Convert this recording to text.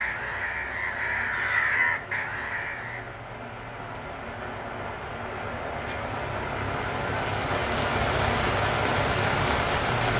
(no speech)